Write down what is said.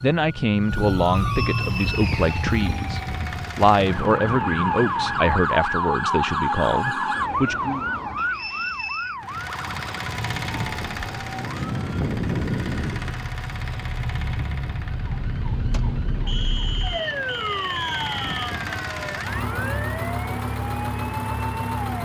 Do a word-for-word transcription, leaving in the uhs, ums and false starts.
Then I came to a long thicket of these oak-like trees. Live or evergreen oaks, I heard afterwards they should be called, which grew...